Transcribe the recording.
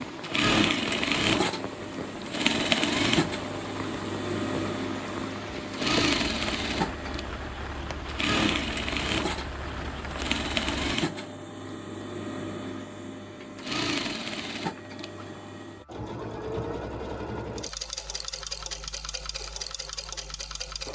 (no speech)